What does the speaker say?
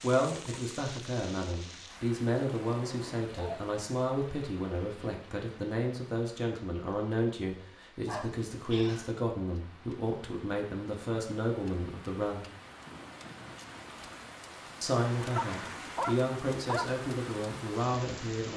Well, it was that affair, madam. These men are the ones who saved her, and I smile with pity when I reflect that if the names of those gentlemen are unknown to you, it is because the Queen has forgotten them, who ought to have made them the first noblemen of the realm. Sighing with her head, the young princess opened the door, and Lara appeared